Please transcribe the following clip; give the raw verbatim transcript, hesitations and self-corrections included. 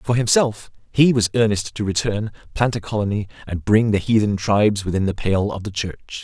For himself, he was earnest to return, plant a colony, and bring the heathen tribes within the pale of the church.